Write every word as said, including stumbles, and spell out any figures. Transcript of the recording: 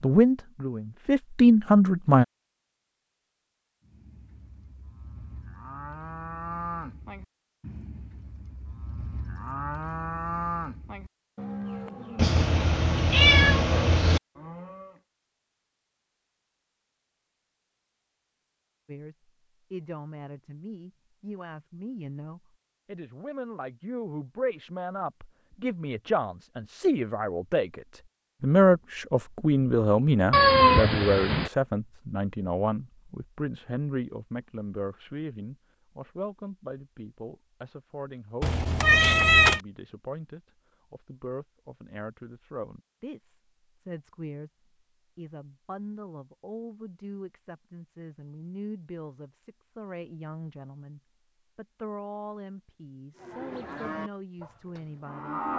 The wind blew in fifteen hundred miles. Like, like. It don't matter to me. You ask me, you know. It is women like you who brace man up. Give me a chance and see if I will take it. The marriage of Queen Wilhelmina, February seventh, nineteen oh one, with Prince Henry of Mecklenburg-Schwerin, was welcomed by the people as affording hope to be disappointed of the birth of an heir to the throne. This, said Squeers, is a bundle of overdue acceptances and renewed bills of six or eight young gentlemen. But they're all M Ps, so it's of no use to anybody.